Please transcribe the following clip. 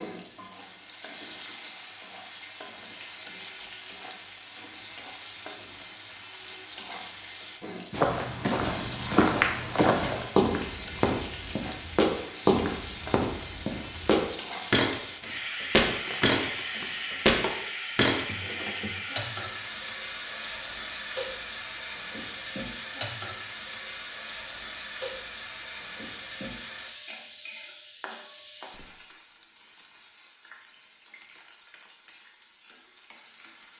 (no speech)